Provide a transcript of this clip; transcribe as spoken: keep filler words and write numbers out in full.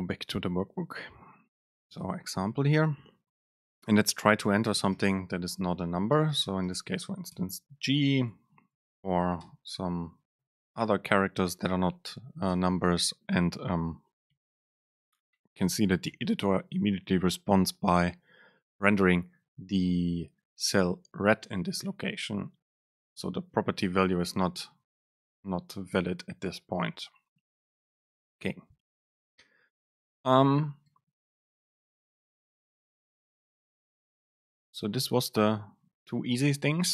Back to the workbook. So our example here. And let's try to enter something that is not a number. So in this case, for instance, G, or some other characters that are not uh, numbers. And um, you can see that the editor immediately responds by rendering the cell red in this location. So the property value is not, not valid at this point. Okay. Um, so this was the two easy things.